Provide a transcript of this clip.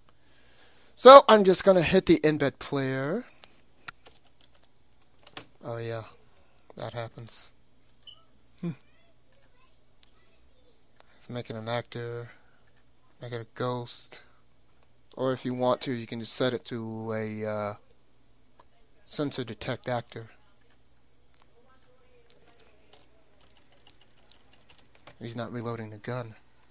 So I'm just going to hit the embed player. Oh yeah, that happens. It's making an actor, make it a ghost. Or if you want to, you can just set it to a sensor detect actor. He's not reloading the gun.